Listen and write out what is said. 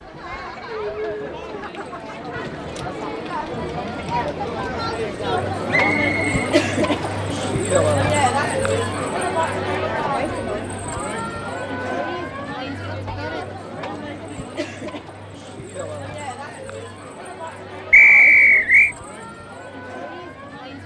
(no speech)